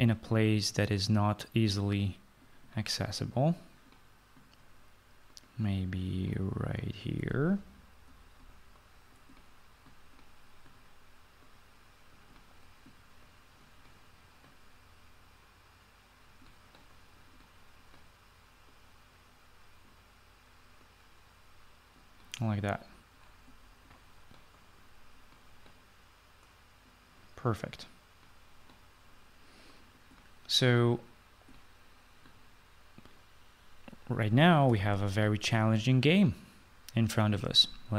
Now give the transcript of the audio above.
in a place that is not easily accessible. Maybe right here. Like that. Perfect. So right now we have a very challenging game in front of us.